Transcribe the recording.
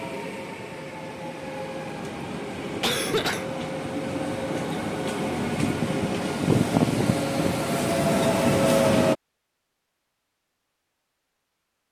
(no speech)